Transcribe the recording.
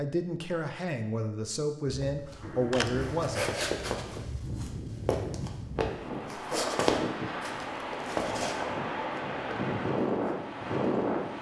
I didn't care a hang whether the soap was in or whether it wasn't.